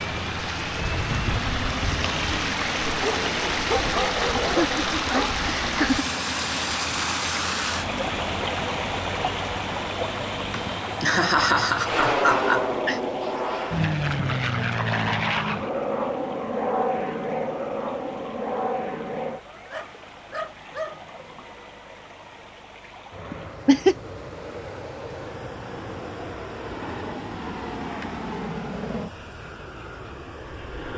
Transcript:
(no speech)